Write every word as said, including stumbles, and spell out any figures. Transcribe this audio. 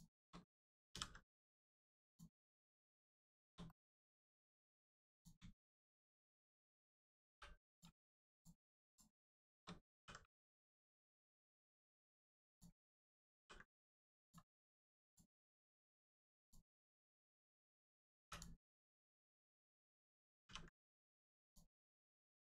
(no speech)